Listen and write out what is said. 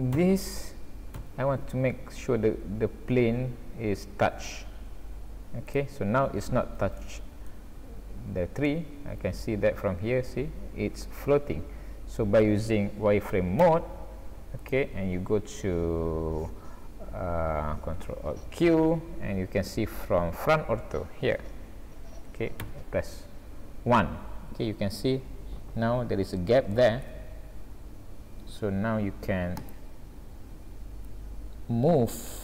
this I want to make sure that the plane is touch. Okay, so now it's not touch the tree. I can see that from here. See, it's floating. So by using wireframe mode, okay, and you go to Ctrl-Alt-Q, and you can see from front ortho here. Okay, press 1. Okay, you can see now there is a gap there. So now you can move